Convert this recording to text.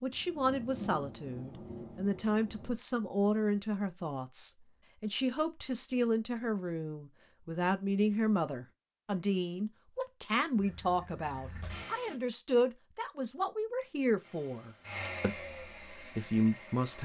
What she wanted was solitude, and the time to put some order into her thoughts, and she hoped to steal into her room without meeting her mother. "Undine, what can we talk about? I understood that was what we were here for." "If you must